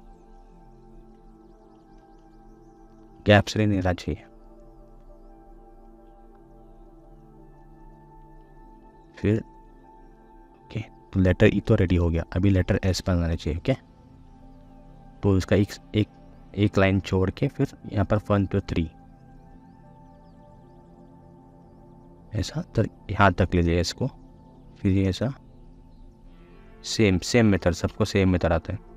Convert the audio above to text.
Gaps नहीं देना चाहिए। फिर ओके, तो लेटर ई तो रेडी हो गया, अभी लेटर एस बनाना चाहिए। ओके, तो इसका एक लाइन छोड़ के फिर यहाँ पर 1 to 3 ऐसा यहाँ तक ले जाइए इसको, फिर ये ऐसा सेम मेथड, सबको सेम मेथड आता है।